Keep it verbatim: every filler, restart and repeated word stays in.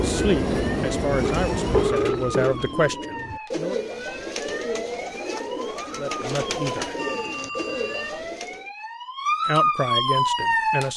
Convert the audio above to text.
Sleep, as far as I was concerned, was out of the question. Not either. Outcry against him, and a